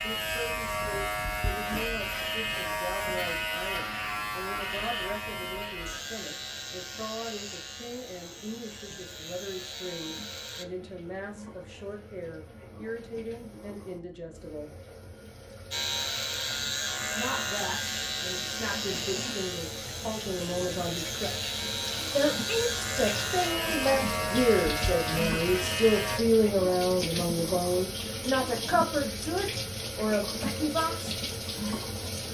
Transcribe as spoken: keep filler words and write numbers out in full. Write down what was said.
This service will, will be more efficient job-like iron. And when the job rest of the day is finished, they're thawed into thin and innutritious leathery strings and into a mass of short hair, irritating and indigestible. Not that, and snapped his big fingers, halting a moment on his crutch. There ain't a thing left here, said Mary, still feeling around among the bones. Not a copper good or a putty box.